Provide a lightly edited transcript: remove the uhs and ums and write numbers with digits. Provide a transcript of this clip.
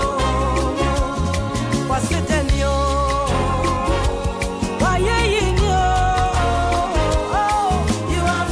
(no speech)